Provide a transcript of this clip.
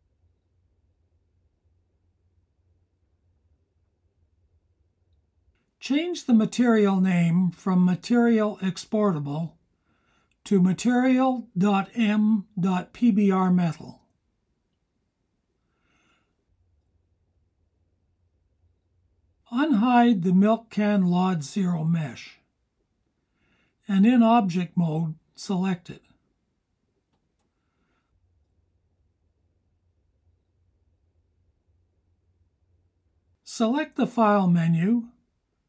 Change the material name from Material Exportable to Material.M.PBR Metal. Unhide the Milk Can Lod Zero mesh, and in Object Mode, select it. Select the File menu,